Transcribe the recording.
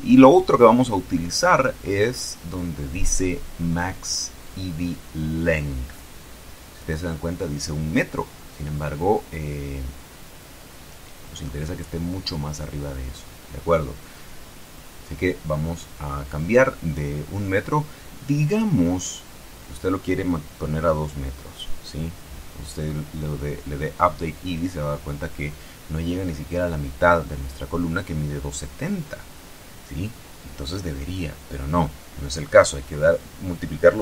Y lo otro que vamos a utilizar es donde dice max EV length. Si ustedes se dan cuenta, dice 1 metro. Sin embargo, nos interesa que esté mucho más arriba de eso, ¿de acuerdo? Así que vamos a cambiar de 1 metro. Digamos que usted lo quiere poner a 2 metros, ¿sí? Usted le dé update EV, se va a dar cuenta que no llega ni siquiera a la mitad de nuestra columna, que mide 270, ¿sí? Entonces debería, pero no es el caso. Hay que multiplicarlo